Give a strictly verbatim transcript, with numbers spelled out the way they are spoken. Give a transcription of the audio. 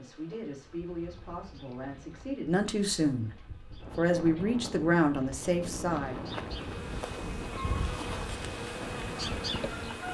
We did as speedily as possible and succeeded none too soon, for as we reached the ground on the safe side,